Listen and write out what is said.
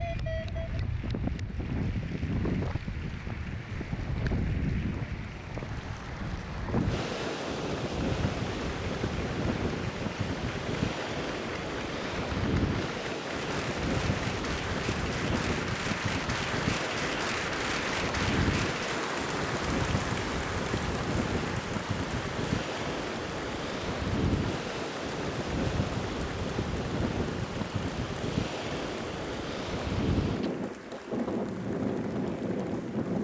(no speech)